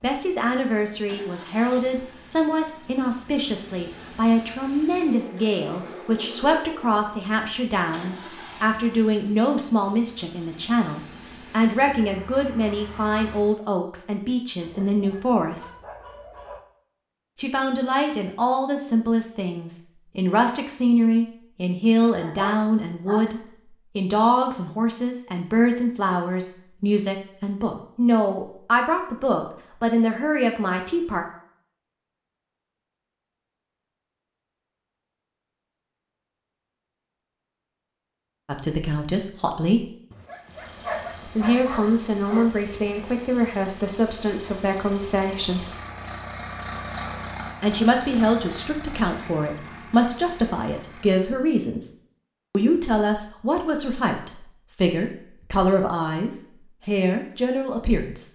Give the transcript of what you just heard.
Bessie's anniversary was heralded somewhat inauspiciously by a tremendous gale which swept across the Hampshire Downs after doing no small mischief in the Channel, and wrecking a good many fine old oaks and beeches in the New Forest. She found delight in all the simplest things, in rustic scenery, in hill and down and wood, in dogs and horses and birds and flowers, music and book. No, I brought the book, but in the hurry of my tea party. Up to the Countess, hotly. And hereupon Sir Norman briefly and quickly rehearsed the substance of their conversation. And she must be held to strict account for it, must justify it, give her reasons. Will you tell us what was her height, figure, colour of eyes, hair, general appearance?